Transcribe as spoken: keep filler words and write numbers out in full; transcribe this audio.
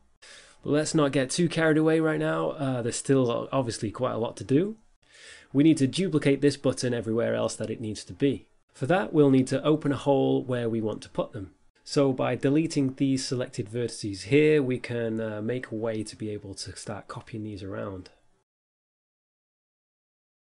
But let's not get too carried away right now. Uh, there's still obviously quite a lot to do. We need to duplicate this button everywhere else that it needs to be. For that, we'll need to open a hole where we want to put them. So by deleting these selected vertices here, we can uh, make a way to be able to start copying these around.